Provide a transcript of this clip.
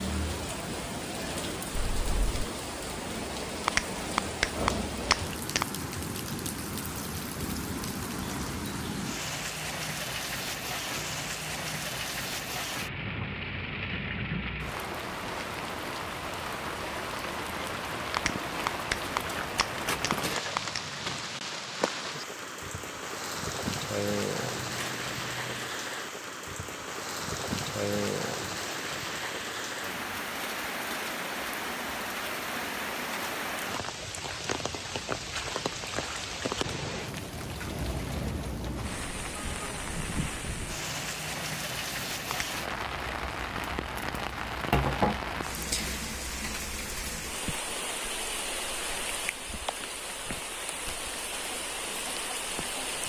(no speech)